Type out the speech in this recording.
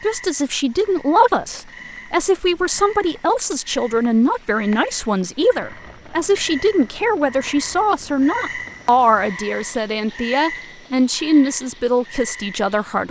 just as if she didn't love us, as if we were somebody else's children and not very nice ones either, as if she didn't care whether she saw us or not. "Ara, dear," said Aunt Thea, and she and Mrs. Biddle kissed each other heartily.